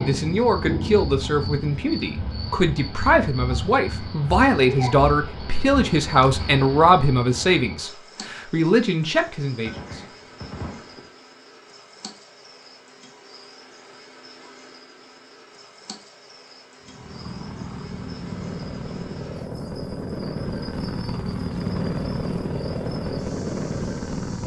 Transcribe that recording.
This Signor could kill the serf with impunity, could deprive him of his wife, violate his daughter, pillage his house, and rob him of his savings. Religion checked his invasions.